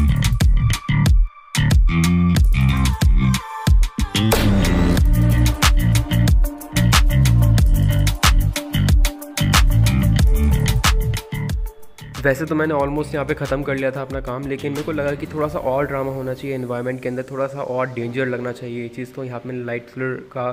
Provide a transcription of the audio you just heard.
वैसे तो मैंने ऑलमोस्ट यहाँ पे ख़त्म कर लिया था अपना काम, लेकिन मेरे को लगा कि थोड़ा सा और ड्रामा होना चाहिए एनवायरनमेंट के अंदर, थोड़ा सा और डेंजर लगना चाहिए ये चीज़। तो यहाँ पे मैंने लाइट कलर का